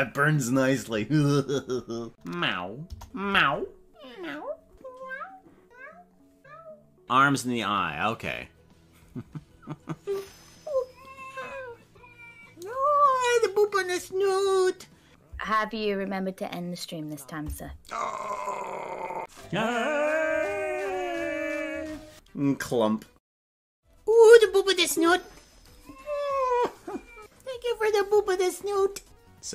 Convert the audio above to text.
That burns nicely. Meow. Meow. Meow. Arms in the eye, okay. Oh, the poop on the snoot. Have you remembered to end the stream this time, sir? Oh. Clump. Ooh, the poop of the snoot. Thank you for the poop of the snoot.